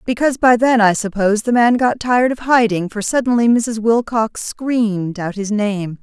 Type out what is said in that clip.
because by then I suppose the man got tired of hiding, for suddenly Mrs. Wilcox screamed out his name.